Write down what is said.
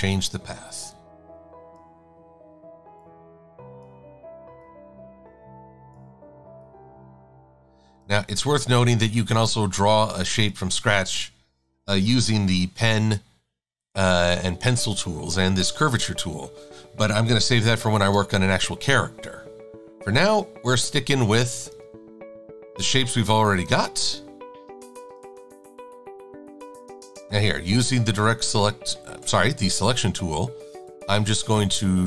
change the path. Now, it's worth noting that you can also draw a shape from scratch using the pen and pencil tools and this curvature tool, but I'm going to save that for when I work on an actual character. For now, we're sticking with the shapes we've already got. Now here, using the the selection tool, I'm just going to